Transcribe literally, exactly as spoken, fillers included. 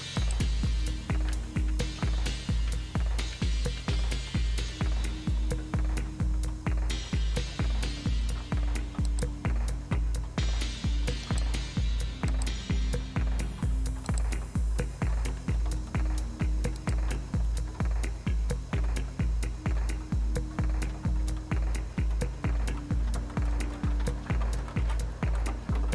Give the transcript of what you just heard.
(no speech)